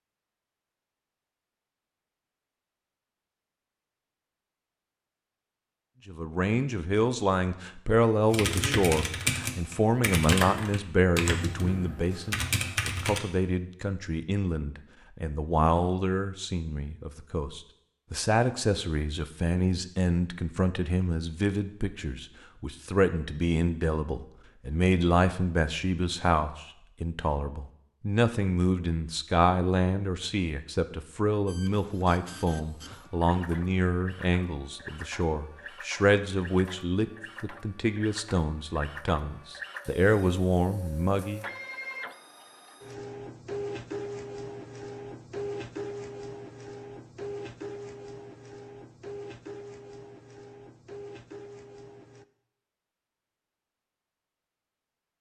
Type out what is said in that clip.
Of a range of hills lying parallel with the shore and forming a monotonous barrier between the basin of cultivated country inland and the wilder scenery of the coast. The sad accessories of Fanny's End confronted him as vivid pictures which threatened to be indelible and made life in Bathsheba's house intolerable. Nothing moved in sky, land, or sea except a frill of milk-white foam along the nearer angles of the shore, shreds of which licked the contiguous stones like tongues. The air was warm and muggy.